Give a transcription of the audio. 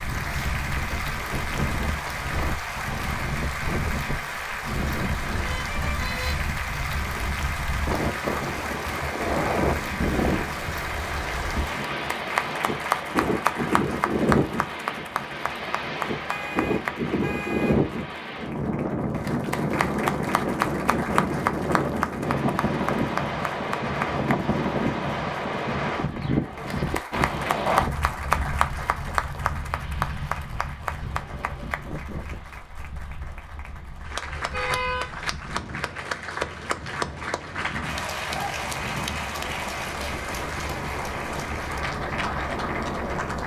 (no speech)